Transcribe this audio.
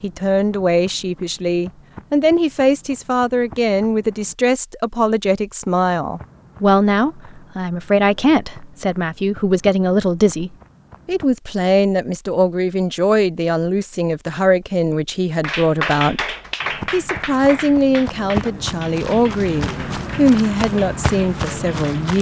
He turned away sheepishly, and then he faced his father again with a distressed, apologetic smile. "Well now, I'm afraid I can't," said Matthew, who was getting a little dizzy. It was plain that Mr. Orgreave enjoyed the unloosing of the hurricane which he had brought about. He surprisingly encountered Charlie Orgreave, whom he had not seen for several years.